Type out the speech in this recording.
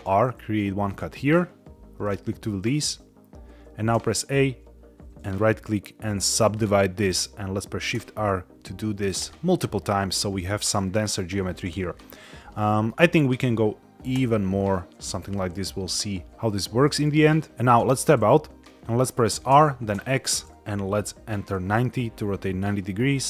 R, create one cut here, right click to release, and now press A and right click and subdivide this, and let's press Shift R to do this multiple times so we have some denser geometry here. I think we can go even more, something like this. We'll see how this works in the end. And now let's tab out and let's press R, then X, and let's enter 90 to rotate 90 degrees.